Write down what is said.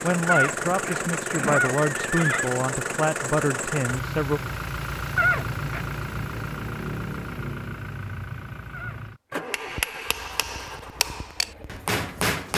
When light, drop this mixture by the large spoonful onto flat buttered tins several...